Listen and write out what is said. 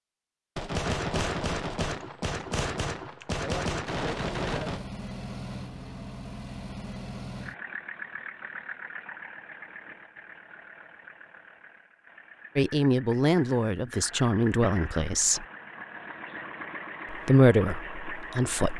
Very amiable landlord of this charming dwelling place. The murderer, on foot.